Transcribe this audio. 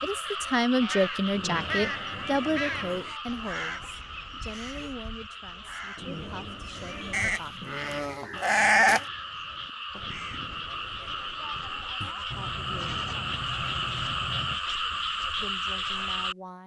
It is the time of jerkin or jacket, doublet or coat, and hose, generally worn with trunks which are puffed to shorten the bottom. Been drinking my wine.